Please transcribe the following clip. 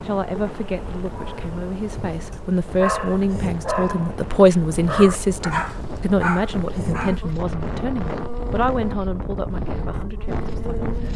Shall I ever forget the look which came over his face when the first warning pangs told him that the poison was in his system? I could not imagine what his intention was in returning it, but I went on and pulled up my can of 100 cherries of